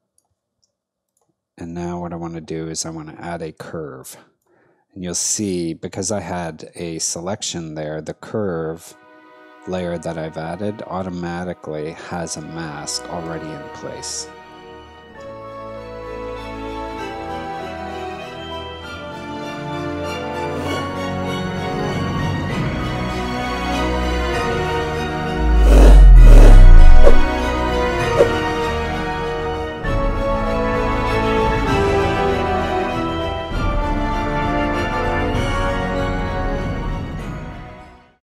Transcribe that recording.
And now what I want to do is I want to add a curve. And you'll see, because I had a selection there, the curve layer that I've added automatically has a mask already in place.